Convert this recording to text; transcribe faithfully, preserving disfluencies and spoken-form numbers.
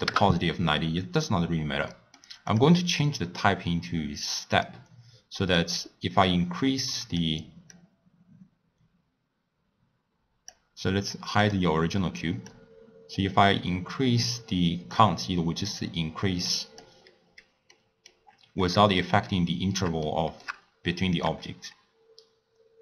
the positive ninety, it does not really matter. I'm going to change the type into step, so that if I increase the, so let's hide the original cube. So if I increase the count, it will just increase without affecting the interval of between the objects.